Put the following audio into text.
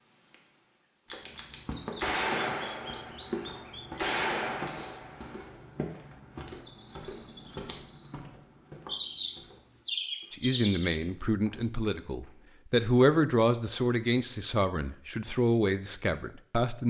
Is in the main prudent and political, that whoever draws the sword against his sovereign should throw away the scabbard, cast in